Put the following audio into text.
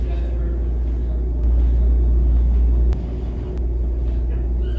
(no speech)